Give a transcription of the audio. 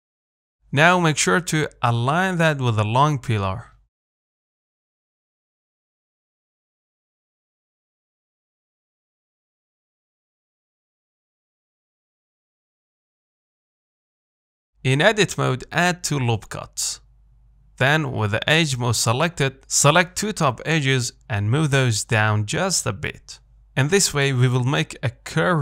Now make sure to align that with the long pillar. In edit mode, add 2 loop cuts. Then with the edge mode selected, select 2 top edges and move those down just a bit. In this way, we will make a curve